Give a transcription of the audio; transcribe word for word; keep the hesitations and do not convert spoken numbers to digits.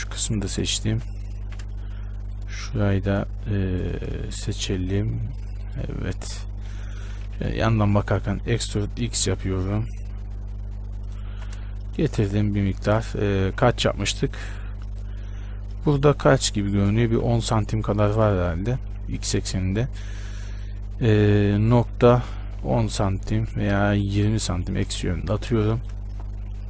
Şu kısmı da seçtim. Şurayı da e, seçelim. Evet. Şöyle yandan bakarken Extrude X yapıyorum. Getirdim bir miktar. E, kaç yapmıştık? Burada kaç gibi görünüyor? Bir on santim kadar var herhalde. X ekseninde. E, nokta on santim veya yirmi santim eksi yönünde atıyorum.